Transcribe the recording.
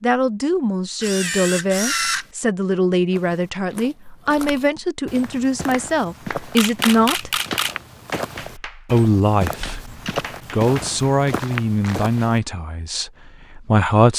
"That'll do, Monsieur d'Oliver," said the little lady rather tartly. "I may venture to introduce myself, is it not?" O life, gold saw I gleam in thy night eyes. My heart